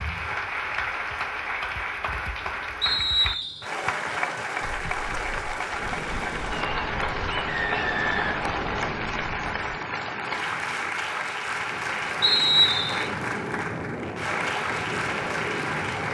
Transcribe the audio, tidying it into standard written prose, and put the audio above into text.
(no speech)